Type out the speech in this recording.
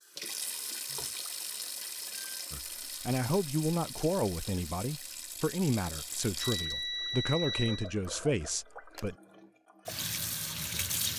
And I hope you will not quarrel with anybody for any matter so trivial. The color came to Joe's face, but